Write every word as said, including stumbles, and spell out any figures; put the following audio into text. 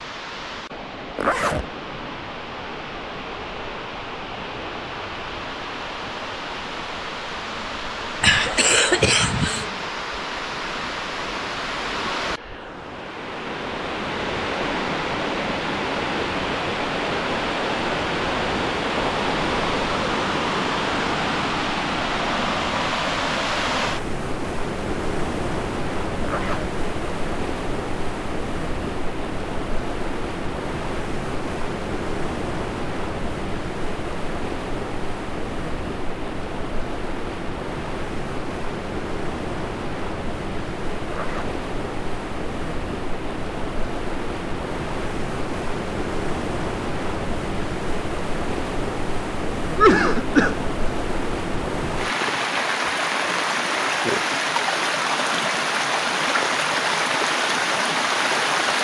(no speech)